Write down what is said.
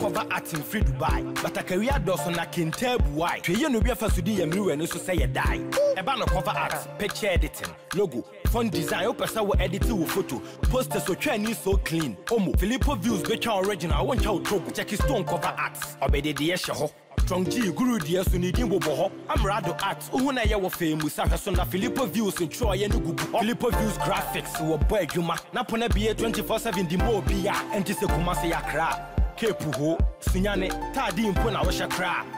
koba art in free Dubai. But a career does on a kintab why. You know, be a fasudi and you and so say a die. A banner cover art, picture editing, logo, font design, open sour editing photo, posters so Chinese so clean. Omo, Filippo views, which are original. I want you to check his stone cover arts. Obey the Yeshaho. Strong G, Guru Dia Sunidi Bobo. I'm Rado Arts, Una Yawa famous, Sona Filippo views in Troy and Gugu. Filippo views graphics, who boy Juma. Napona be a 24/7 the more beer, and Tisa Kumasi Akra. Kepuho, Sinyane, Tadi Impona Washa Kra.